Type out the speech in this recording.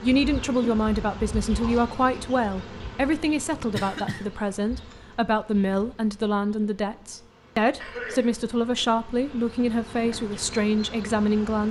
You needn't trouble your mind about business until you are quite well. Everything is settled about that for the present, about the mill and the land and the debts. Dead? Said Mr. Tulliver sharply, looking in her face with a strange, examining glance.